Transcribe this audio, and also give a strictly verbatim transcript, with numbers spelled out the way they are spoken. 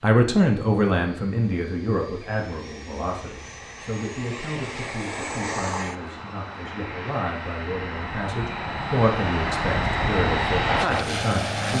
I returned overland from India to Europe with admirable velocity, so that the account of Tippoo's defeat by me is not as yet arrived by the ordinary passage, nor can you expect to hear it at four at a time.